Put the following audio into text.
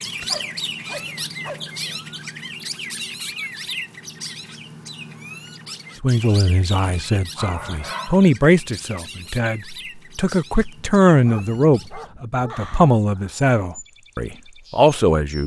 A twinkle in his eye said softly. Pony braced itself, and Tad took a quick turn of the rope about the pommel of his saddle. Also, as you